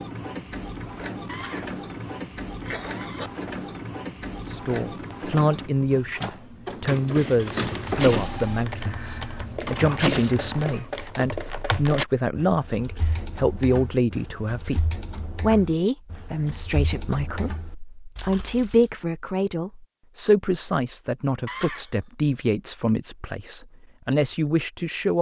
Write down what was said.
Store. Plant in the ocean. Turn rivers to flow up the mountains. I jumped up in dismay and, not without laughing, helped the old lady to her feet. Wendy, straight up, Michael. I'm too big for a cradle. So precise that not a footstep deviates from its place, unless you wish to show